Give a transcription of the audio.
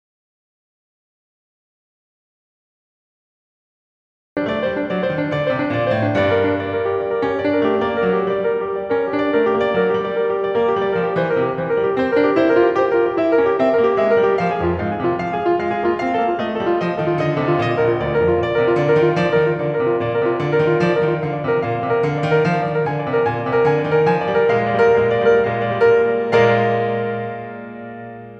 (no speech)